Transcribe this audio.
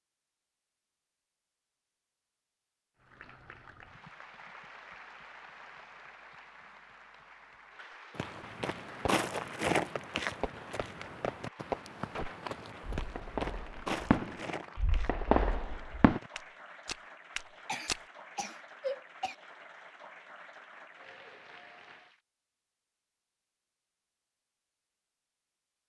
(no speech)